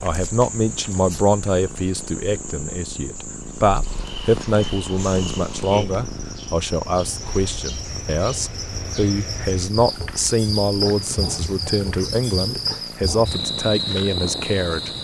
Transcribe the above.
I have not mentioned my Bronte affairs to Acton as yet, but if Naples remains much longer, I shall ask the question, as, who has not seen my lord since his return to England, has offered to take me in his carriage.